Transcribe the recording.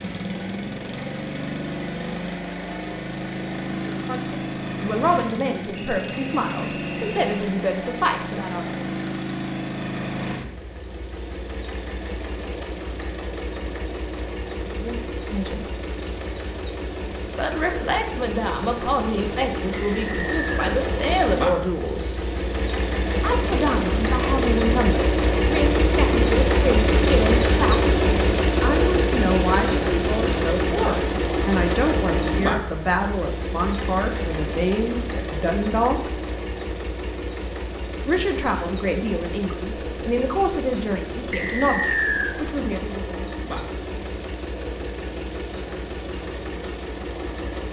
When Robin demanded his purse, he smiled and said it would be better to fight for that honor. But reflect, madame, upon the effect which will be produced by the sale of your jewels. As for diamonds, I have them in numbers. Rings, necklaces, rings, earrings, clasps. I want to know why the people are so poor. And I don't want to hear of the Battle of Clontarf or the Danes at Dundalk. Richard travelled a great deal in England, and in the course of his journey he came to Nottingham, which was near the river.